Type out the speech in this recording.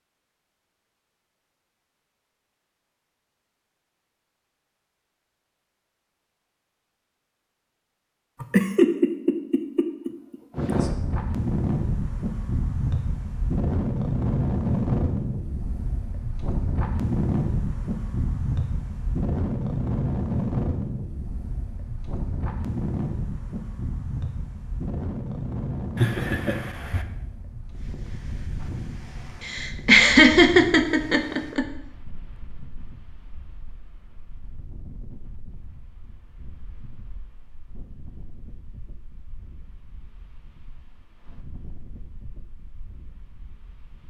(no speech)